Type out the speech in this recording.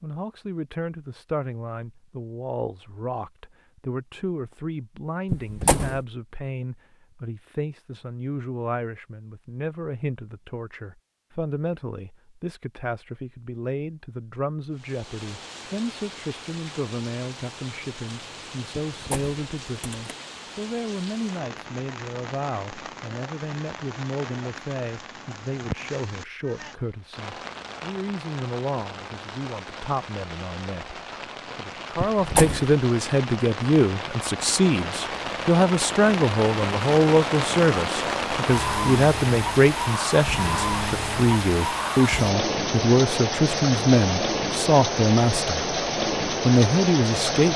When Hawksley returned to the starting line, the walls rocked. There were 2 or 3 blinding stabs of pain, but he faced this unusual Irishman with never a hint of the torture. Fundamentally, this catastrophe could be laid to the drums of jeopardy. Then Sir Tristram and Gouvernail got them shipping, and so sailed into Brittany. So there were many knights made their avow, whenever they met with Morgan le Fay, that they would show her short courtesy. We are easing them along, because we want the top men in our net. But if Karloff takes it into his head to get you, and succeeds, he'll have a stranglehold on the whole local service, because we'd have to make great concessions to free you. Bouchon, that were Sir Tristram's men, sought their master. When they heard he was escaped